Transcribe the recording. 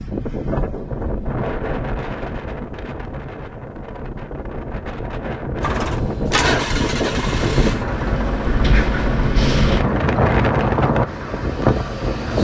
(no speech)